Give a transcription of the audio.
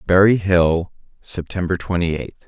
Berry Hill, September 28th.